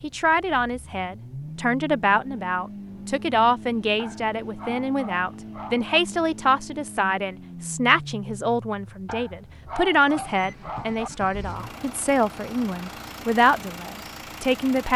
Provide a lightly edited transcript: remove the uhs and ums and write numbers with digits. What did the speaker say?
He tried it on his head, turned it about and about, took it off and gazed at it within and without, then hastily tossed it aside and, snatching his old one from David, put it on his head, and they started off. He'd sail for England without delay, taking the